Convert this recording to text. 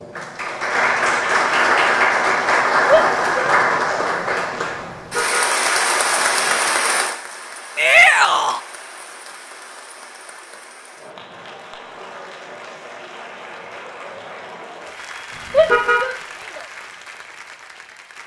(no speech)